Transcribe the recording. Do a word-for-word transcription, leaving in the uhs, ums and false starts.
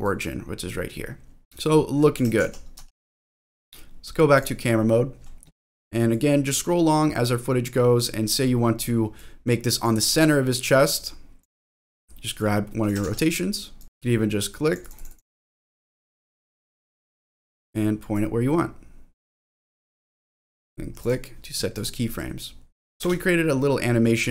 origin, which is right here. So looking good. Let's go back to camera mode. And again, just scroll along as our footage goes, and say you want to make this on the center of his chest. Just grab one of your rotations. You can even just click and point it where you want. And click to set those keyframes. So we created a little animation